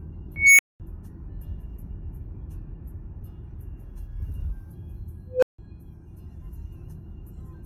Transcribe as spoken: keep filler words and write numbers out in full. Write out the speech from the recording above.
(no speech)